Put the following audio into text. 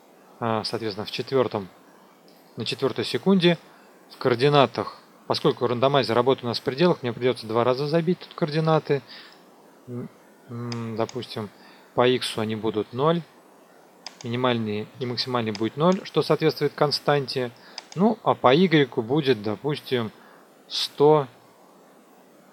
соответственно, на 4 секунде в координатах, поскольку рандомайзер работает у нас в пределах, мне придется 2 раза забить тут координаты. Допустим, по x они будут 0, минимальный и максимальный будет 0, что соответствует константе. Ну, а по y будет, допустим, 100